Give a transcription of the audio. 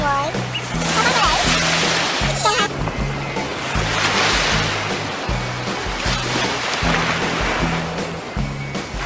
(no speech)